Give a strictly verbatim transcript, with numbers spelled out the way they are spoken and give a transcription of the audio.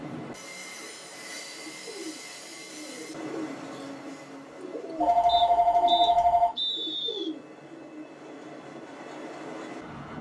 (no speech)